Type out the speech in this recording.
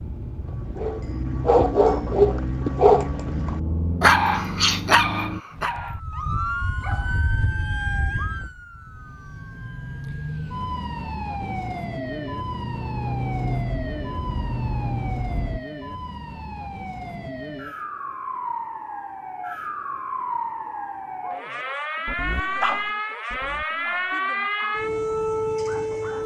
(no speech)